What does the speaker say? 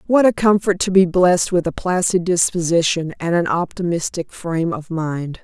What a comfort to be blessed with a placid disposition and an optimistic frame of mind.